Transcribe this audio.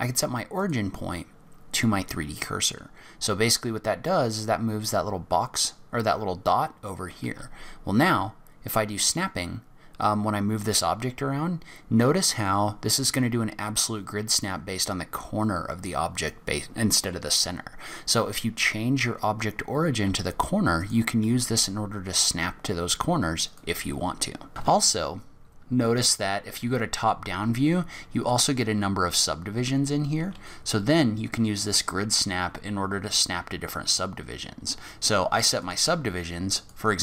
I can set my origin point to my 3D cursor. So basically what that does is that moves that little box or that little dot over here. Well, now if I do snapping, when I move this object around, notice how this is going to do an absolute grid snap based on the corner of the object instead of the center. So if you change your object origin to the corner, you can use this in order to snap to those corners if you want to. Also, notice that if you go to top-down view, you also get a number of subdivisions in here. So then you can use this grid snap in order to snap to different subdivisions. So I set my subdivisions, for example,